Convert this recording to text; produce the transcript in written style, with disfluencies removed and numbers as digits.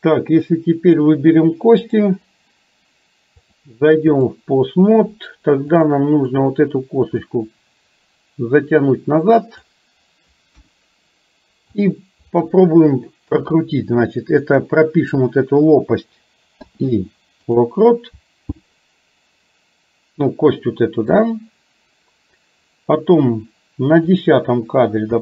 Так, если теперь выберем кости, зайдем в PostMod, тогда нам нужно вот эту косточку затянуть назад и попробуем прокрутить. Значит, это пропишем вот эту лопасть и локрот, ну, кость вот эту, да. Потом на 10-м кадре,